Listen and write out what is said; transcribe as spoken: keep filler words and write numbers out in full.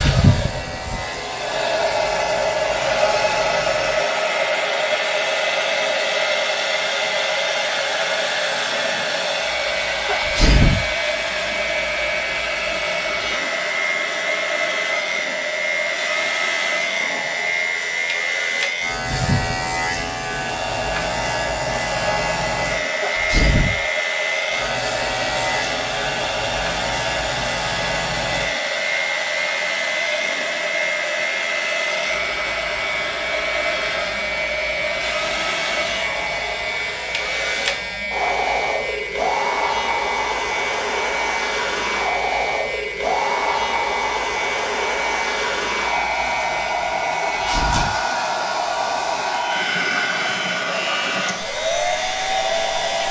(no speech)